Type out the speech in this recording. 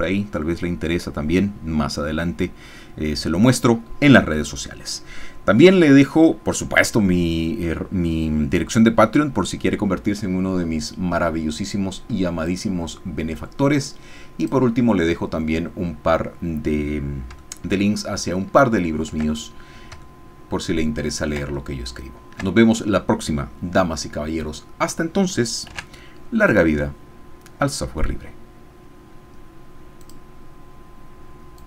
ahí, tal vez le interesa también, más adelante se lo muestro en las redes sociales. También le dejo, por supuesto, mi dirección de Patreon por si quiere convertirse en uno de mis maravillosísimos y amadísimos benefactores. Y por último le dejo también un par de links hacia un par de libros míos por si le interesa leer lo que yo escribo. Nos vemos la próxima, damas y caballeros. Hasta entonces, larga vida al software libre.